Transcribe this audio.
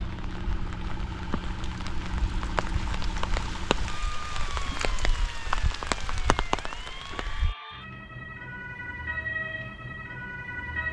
(no speech)